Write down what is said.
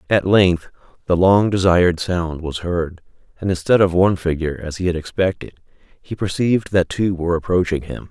At length, the long-desired sound was heard, and instead of one figure as he had expected, he perceived that two were approaching him.